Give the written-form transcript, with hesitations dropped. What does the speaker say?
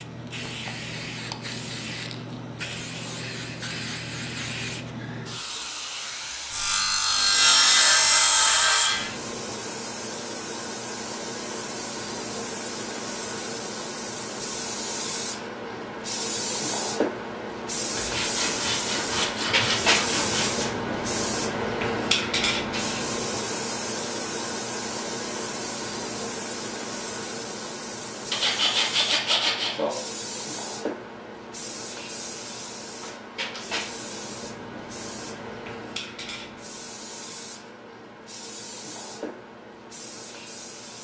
(no speech)